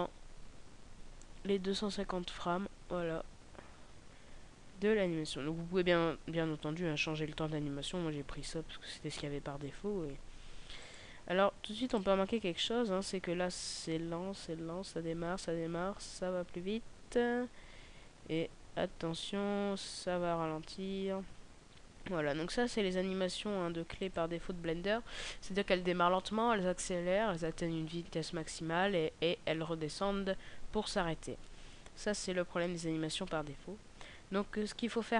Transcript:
les 250 frames, voilà, de l'animation. Donc vous pouvez bien entendu changer le temps d'animation. Moi j'ai pris ça parce que c'était ce qu'il y avait par défaut. Et... alors tout de suite on peut remarquer quelque chose, c'est que là c'est lent, ça démarre, ça va plus vite. Et attention, ça va ralentir. Voilà, donc ça c'est les animations de clés par défaut de Blender. C'est-à-dire qu'elles démarrent lentement, elles accélèrent, elles atteignent une vitesse maximale et elles redescendent pour s'arrêter. Ça c'est le problème des animations par défaut. Donc ce qu'il faut faire